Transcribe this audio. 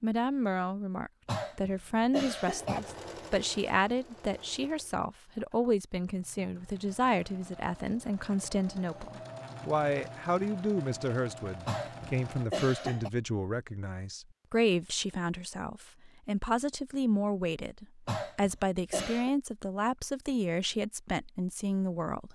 Madame Merle remarked that her friend was restless, but she added that she herself had always been consumed with a desire to visit Athens and Constantinople. "Why, how do you do, Mr. Hurstwood?" came from the first individual recognized. Grave she found herself, and positively more weighted, as by the experience of the lapse of the years she had spent in seeing the world.